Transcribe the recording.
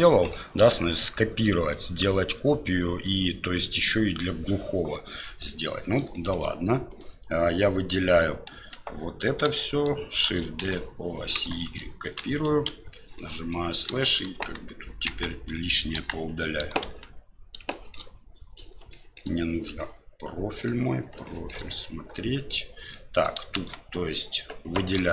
да, скопировать, сделать копию и то есть еще и для глухого сделать. Ну да ладно, я выделяю вот это все, Shift-D по оси Y копирую, нажимаю слэш и как бы тут теперь лишнее поудаляю. Мне нужно профиль мой, профиль смотреть. Так, тут то есть выделяю